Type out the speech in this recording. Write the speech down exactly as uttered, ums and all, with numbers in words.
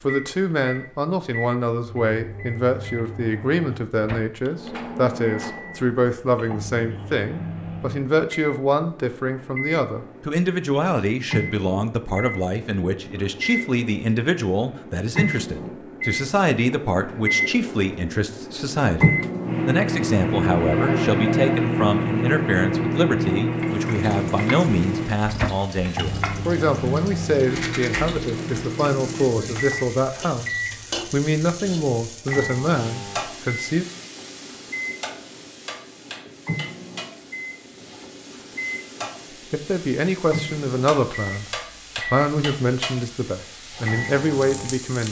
For the two men are not in one another's way in virtue of the agreement of their natures, that is, through both loving the same thing, but in virtue of one differing from the other. To individuality should belong the part of life in which it is chiefly the individual that is interested. To society, the part which chiefly interests society. The next example, however, shall be taken from an interference with liberty, which we have by no means passed all danger of. For example, when we say that the inhabitant is the final cause of this or that house, we mean nothing more than that a man conceives if there be any question of another plan, the plan we have mentioned is the best, and in every way to be commended.